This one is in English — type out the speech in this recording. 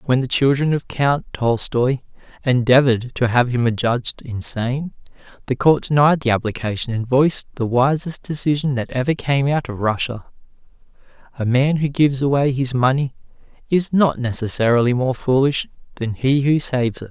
when the children of Count Tolstoy endeavoured to have him adjudged insane, the court denied the application and voiced the wisest decision that ever came out of Russia. A man who gives away his money is not necessarily more foolish than he who saves it.